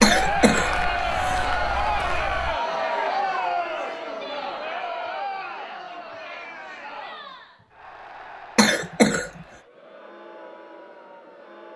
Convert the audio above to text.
(no speech)